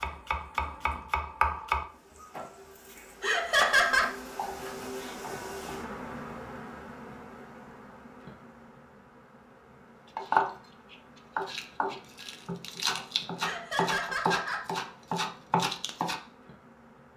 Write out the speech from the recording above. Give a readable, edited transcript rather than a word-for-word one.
(no speech)